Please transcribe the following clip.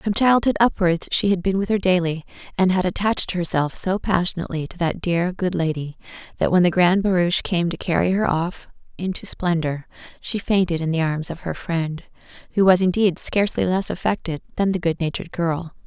From childhood upwards she had been with her daily, and had attached herself so passionately to that dear good lady, that when the grand barouche came to carry her off into splendor, she fainted in the arms of her friend, who was indeed scarcely less affected than the good-natured girl.